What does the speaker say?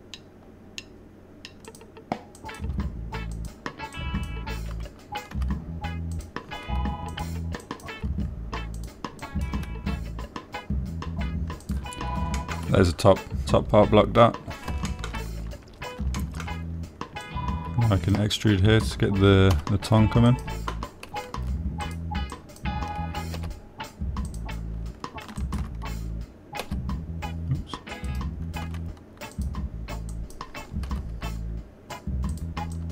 There's a top part blocked up. Now I can extrude here to get the tongue coming. Oops.